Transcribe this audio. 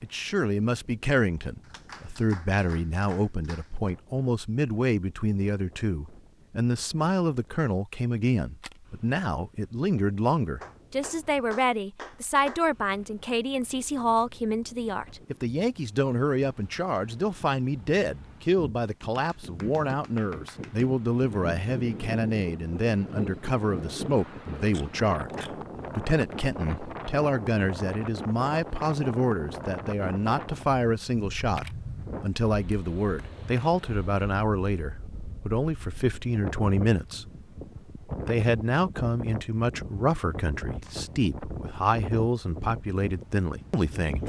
It must be Carrington. A third battery now opened at a point almost midway between the other two, and the smile of the colonel came again, but now it lingered longer. Just as they were ready, the side door banged and Katie and Cece Hall came into the yard. If the Yankees don't hurry up and charge, they'll find me dead, killed by the collapse of worn-out nerves. They will deliver a heavy cannonade, and then, under cover of the smoke, they will charge. Lieutenant Kenton, tell our gunners that it is my positive orders that they are not to fire a single shot until I give the word. They halted about an hour later, but only for 15 or 20 minutes. They had now come into much rougher country, steep, with high hills and populated thinly. The only thing